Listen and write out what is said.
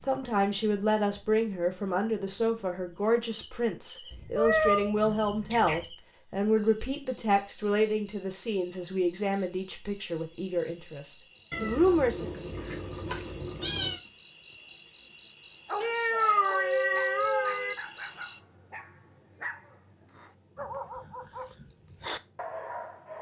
Sometimes she would let us bring her from under the sofa her gorgeous prints illustrating Wilhelm Tell, and would repeat the text relating to the scenes as we examined each picture with eager interest. The rumors...